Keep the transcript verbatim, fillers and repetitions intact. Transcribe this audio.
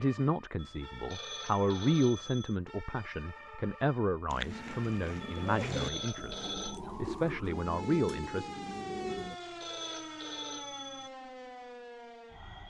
It is not conceivable how a real sentiment or passion can ever arise from a known imaginary interest, especially when our real interest